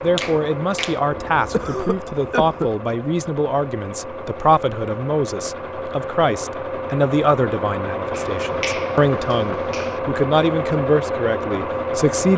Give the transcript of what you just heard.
Therefore it must be our task to prove to the thoughtful by reasonable arguments the prophethood of Moses, of Christ, and of the other divine manifestations. Tongue, who could not even converse correctly, succeeded